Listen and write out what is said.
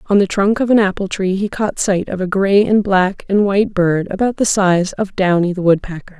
On the trunk of an apple tree he caught sight of a gray and black and white bird about the size of Downy the woodpecker.